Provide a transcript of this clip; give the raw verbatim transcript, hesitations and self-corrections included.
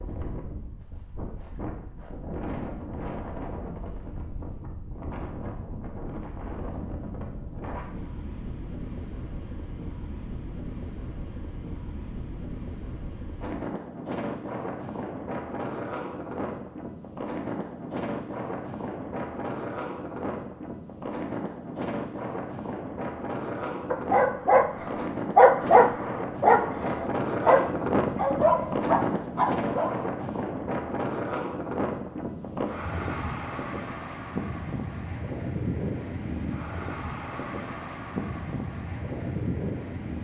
(no speech)